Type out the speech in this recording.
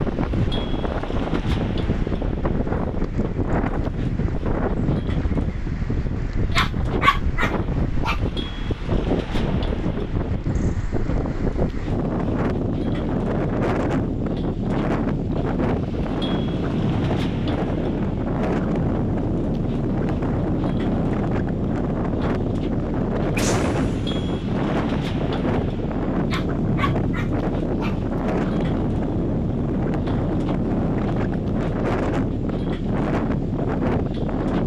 (no speech)